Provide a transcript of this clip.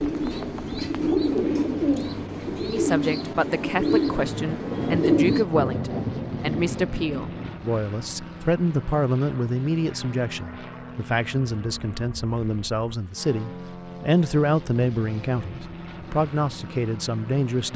Any subject but the Catholic question and the Duke of Wellington, and Mr. Peel. Royalists threatened the Parliament with immediate subjection. The factions and discontents among themselves in the city, and throughout the neighboring counties, prognosticated some dangerous